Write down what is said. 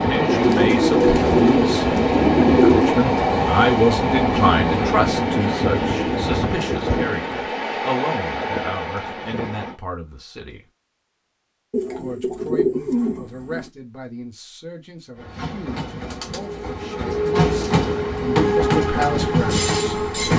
Edge the base of the walls. Encouragement I wasn't inclined to trust to such suspicious characters alone at that hour and in that part of the city. George Croydon was arrested by the insurgents of a huge and ultra-fascist from the Crystal Palace grounds.